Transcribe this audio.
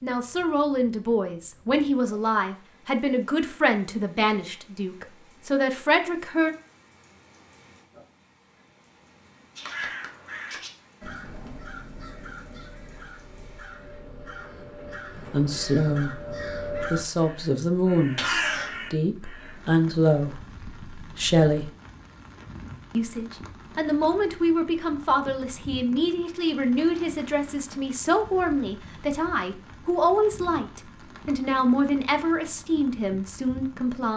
Now Sir Rowland de Boys, when he was alive, had been a good friend to the banished duke, so that Frederick heard and slow the sobs of the moon, deep and low. Shelley. Usage, and the moment we were become fatherless, he immediately renewed his addresses to me so warmly that I, who always liked, and now more than ever esteemed him, soon complied.